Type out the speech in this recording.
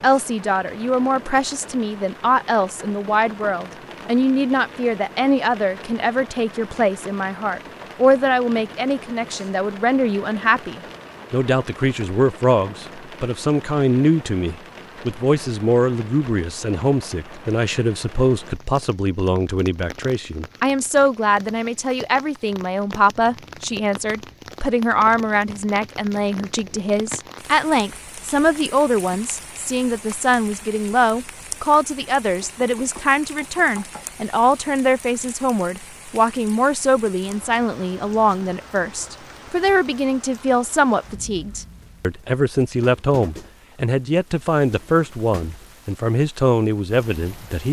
Elsie, daughter, you are more precious to me than aught else in the wide world, and you need not fear that any other can ever take your place in my heart, or that I will make any connection that would render you unhappy. No doubt the creatures were frogs, but of some kind new to me, with voices more lugubrious and homesick than I should have supposed could possibly belong to any Bactrian. I am so glad that I may tell you everything, my own papa, she answered, putting her arm around his neck and laying her cheek to his. At length, some of the older ones, seeing that the sun was getting low, called to the others that it was time to return, and all turned their faces homeward, walking more soberly and silently along than at first, for they were beginning to feel somewhat fatigued. Ever since he left home, and had yet to find the first one, and from his tone it was evident that he